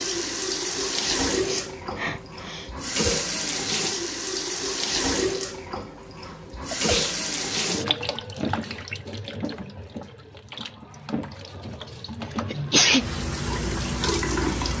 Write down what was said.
(no speech)